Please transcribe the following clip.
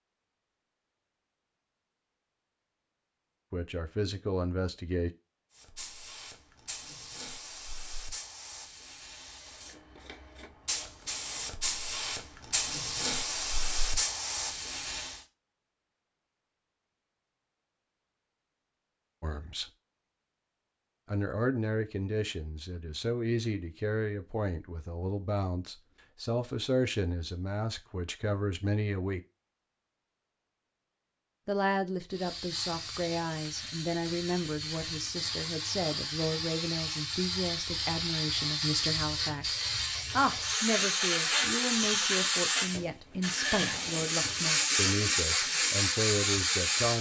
which our physical investigation worms. Under ordinary conditions, it is so easy to carry a point with a little bounce. Self-assertion is a mask which covers many a weak. The lad lifted up those soft grey eyes, and then I remembered what his sister had said of Lord Ravenel's enthusiastic admiration of Mr. Halifax. Ah, never fear, you will make your fortune yet, in spite of Lord Luxmore. Beneath us, and so it is that